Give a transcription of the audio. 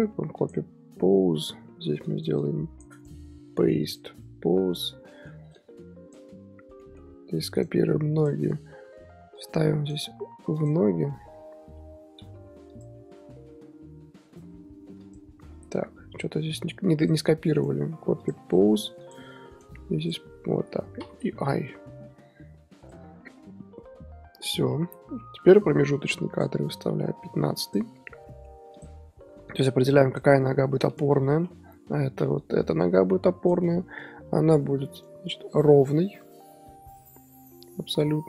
Copy, pause. Здесь мы сделаем paste, pause. Здесь скопируем ноги. Ставим здесь в ноги. Так, что-то здесь не скопировали. Copy, pause. И здесь вот так. И I. Все. Теперь промежуточные кадры выставляю 15. То есть определяем, какая нога будет опорная. А это вот эта нога будет опорная. Она будет, значит, ровной. Абсолютно.